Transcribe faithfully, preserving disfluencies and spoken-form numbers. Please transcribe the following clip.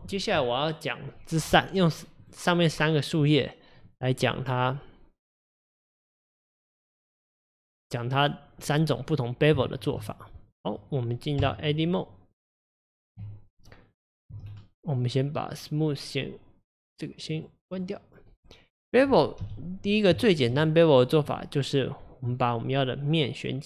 接下来我要讲这三用上面三个树叶来讲它，讲它三种不同 bevel 的做法。好，我们进到 Edit Mode， 我们先把 Smooth 先这个先关掉。bevel 第一个最简单 bevel 的做法就是我们把我们要的面选